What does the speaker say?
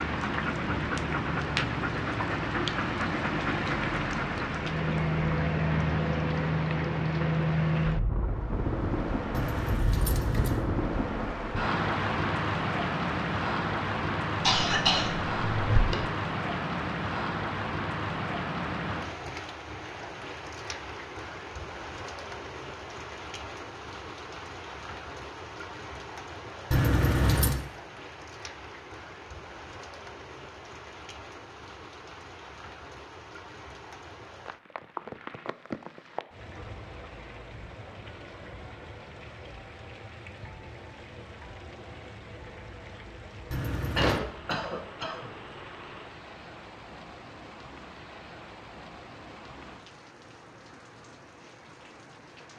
(no speech)